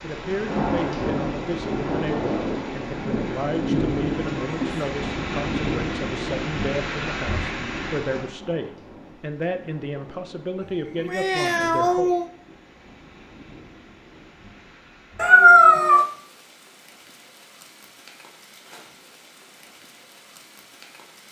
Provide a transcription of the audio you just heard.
It appeared that they had been on a visit in the neighborhood, and had been obliged to leave at a moment's notice in consequence of a sudden death in the house where they were staying, and that in the impossibility of getting a plumber,